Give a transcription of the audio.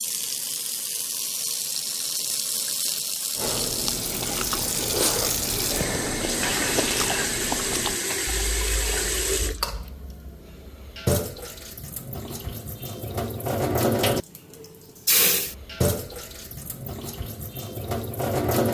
(no speech)